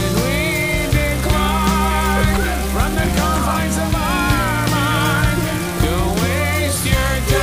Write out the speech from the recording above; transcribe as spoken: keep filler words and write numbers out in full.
(no speech)